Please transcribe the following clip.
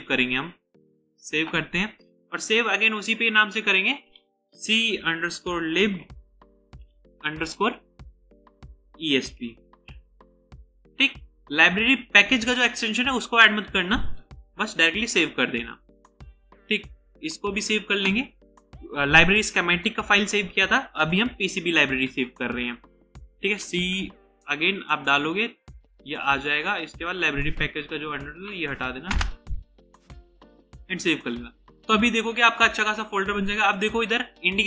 करेंगे, हम सेव करते हैं और सेव अगेन उसी पे नाम से करेंगे c_lib_esp। ठीक, लाइब्रेरी पैकेज का जो एक्सटेंशन है उसको ऐड मत करना, बस डायरेक्टली सेव कर देना। ठीक, इसको भी सेव कर लेंगे। लाइब्रेरी स्कीमेटिक का फाइल सेव किया था, अभी हम पीसीबी लाइब्रेरी सेव कर रहे हैं। ठीक है, सी अगेन आप डालोगे ये आ जाएगा। इसके बाद लाइब्रेरी पैकेज का जो अंडर ये हटा देना एंड सेव कर लेना। तो अभी देखो कि आपका अच्छा खासा फोल्डर बन जाएगा। अब देखो इधर